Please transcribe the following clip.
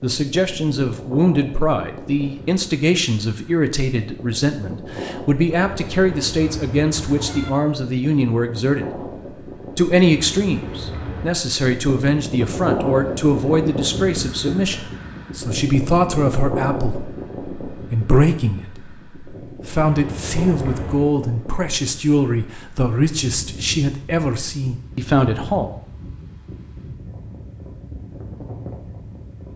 the suggestions of wounded pride, the instigations of irritated resentment, would be apt to carry the states against which the arms of the Union were exerted to any extremes necessary to avenge the affront or to avoid the disgrace of submission. So she bethought her of her apple, and breaking it, found it filled with gold and precious jewelry, the richest she had ever seen. He found it home.